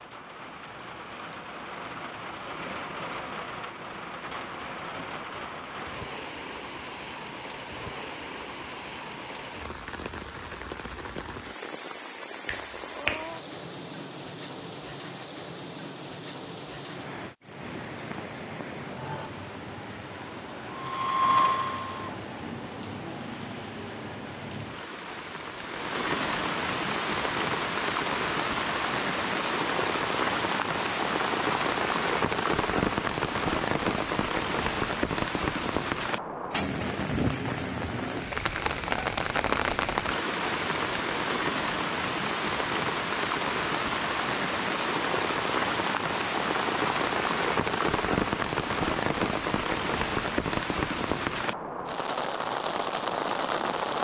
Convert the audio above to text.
(no speech)